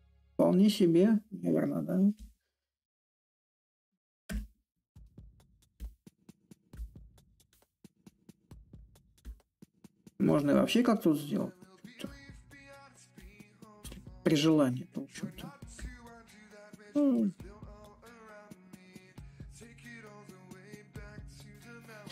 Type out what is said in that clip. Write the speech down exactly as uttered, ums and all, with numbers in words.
Вполне себе, наверное, да. Можно и вообще как тут сделать. При желании, в общем-то. Ну,